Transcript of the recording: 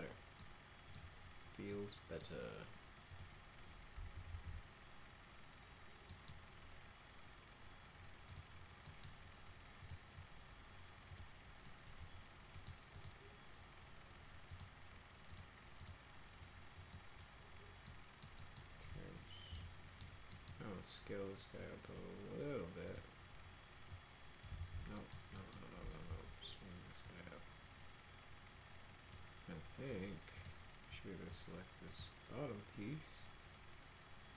Feels better. Skills go up a little bit. No. Swing this guy up. I think I should be able to select this bottom piece.